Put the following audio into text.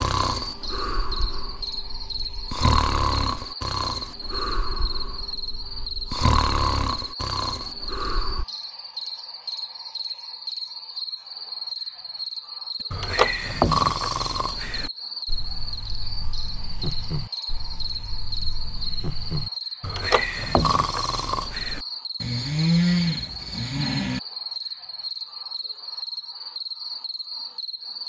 (no speech)